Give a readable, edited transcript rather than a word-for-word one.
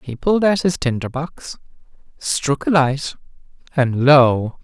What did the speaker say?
He pulled out his tinderbox, struck a light, and lo!